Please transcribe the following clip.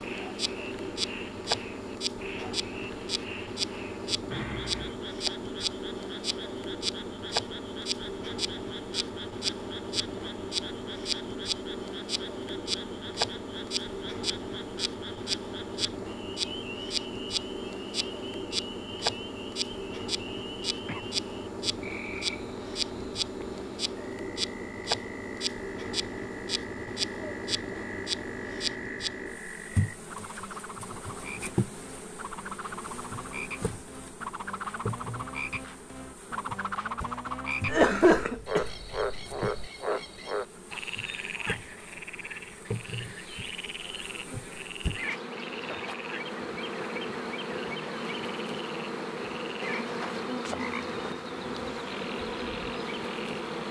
(no speech)